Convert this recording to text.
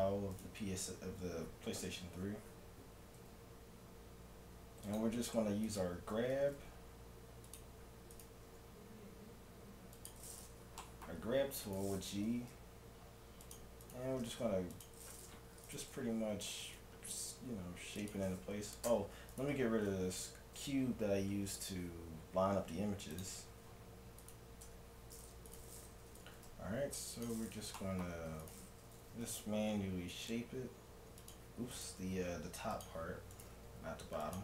of the PlayStation 3. And we're just going to use our grab tool with G, and we're just going to pretty much, you know, shape it into place. Oh, let me get rid of this cube that I used to line up the images. Alright, so we're just going to just manually shape it. Oops, the top part, not the bottom.